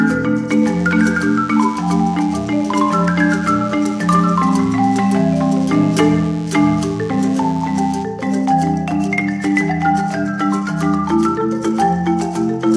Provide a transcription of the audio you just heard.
(no speech)